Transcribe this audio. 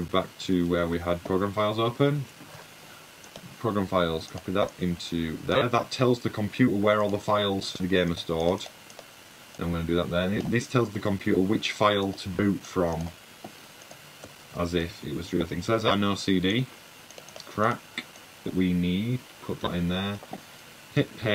back to where we had program files open. Program files, copy that into there. That tells the computer where all the files for the game are stored. And I'm going to do that there. This tells the computer which file to boot from, as if it was real thing. So there's our no CD crack that we need. Put that in there. Hit pay.